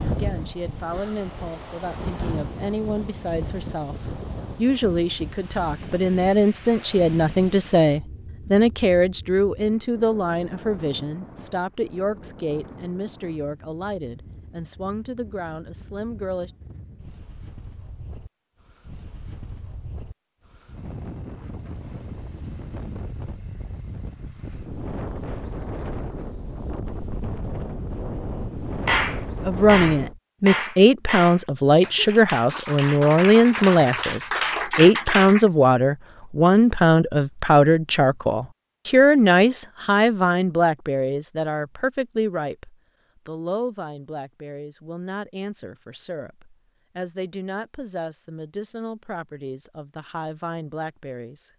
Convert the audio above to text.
Again, she had followed an impulse without thinking of anyone besides herself. Usually she could talk, but in that instant she had nothing to say. Then a carriage drew into the line of her vision, stopped at York's gate, and Mr. York alighted and swung to the ground a slim, girlish... of running it. Mix 8 pounds of light sugar house or New Orleans molasses, 8 pounds of water, 1 pound of powdered charcoal. Cure nice high-vine blackberries that are perfectly ripe. The low-vine blackberries will not answer for syrup, as they do not possess the medicinal properties of the high-vine blackberries.